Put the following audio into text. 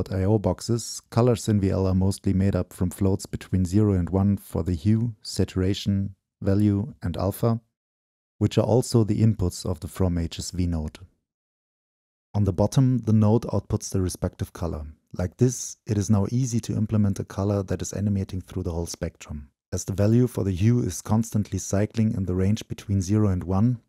I/O boxes, colors in VL are mostly made up from floats between 0 and 1 for the hue, saturation, value, and alpha, which are also the inputs of the From HSV node. On the bottom, the node outputs the respective color. Like this, it is now easy to implement a color that is animating through the whole spectrum. As the value for the hue is constantly cycling in the range between 0 and 1,